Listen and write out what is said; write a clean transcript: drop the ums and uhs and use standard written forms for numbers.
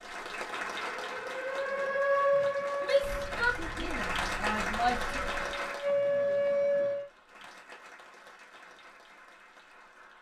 (no speech)